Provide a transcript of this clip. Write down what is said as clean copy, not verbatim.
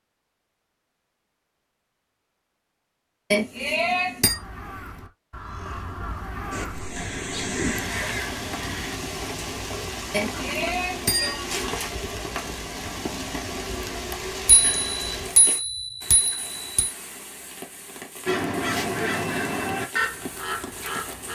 (no speech)